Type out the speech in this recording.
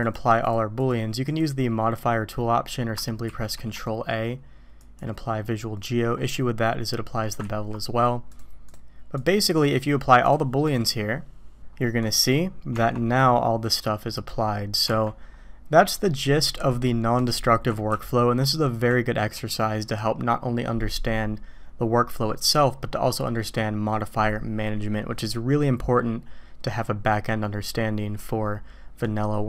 and apply all our booleans, you can use the modifier tool option or simply press Ctrl A and apply Visual Geo. Issue with that is it applies the bevel as well. But basically, if you apply all the booleans here, you're going to see that now all the stuff is applied. So that's the gist of the non-destructive workflow, and this is a very good exercise to help not only understand the workflow itself, but to also understand modifier management, which is really important to have a back-end understanding for vanilla